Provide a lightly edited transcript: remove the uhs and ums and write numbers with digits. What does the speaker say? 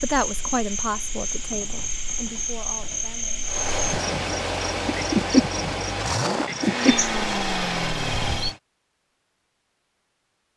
But that was quite impossible at the table, and before all the family.